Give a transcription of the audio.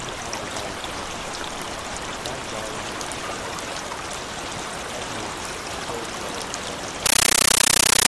(no speech)